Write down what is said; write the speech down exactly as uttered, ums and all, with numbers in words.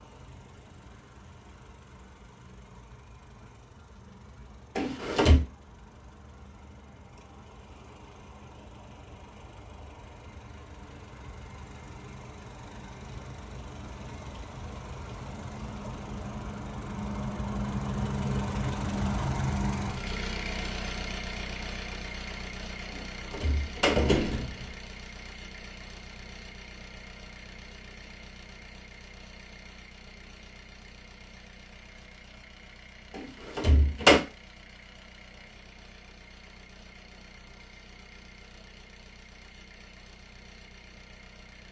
(no speech)